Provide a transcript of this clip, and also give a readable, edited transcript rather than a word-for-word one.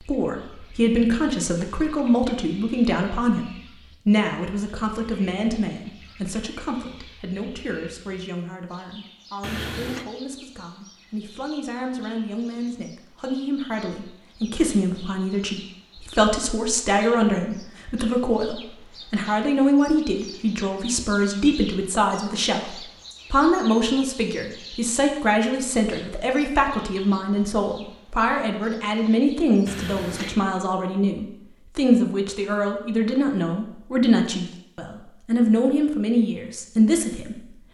4. He had been conscious of the critical multitude looking down upon him. Now it was a conflict of man to man, and such a conflict had no terrors for his young heart of iron. Ollie's old boldness was gone, and he flung his arms around the young man's neck, hugging him heartily and kissing him upon either cheek. He felt his horse stagger under him with the recoil, and hardly knowing what he did, he drove his spurs deep into its sides with a shout. Upon that motionless figure, his sight gradually centered with every faculty of mind and soul. Prior Edward added many things to those which Myles already knew, things of which the Earl either did not know or did not choose well, and have known him for many years, and this of him,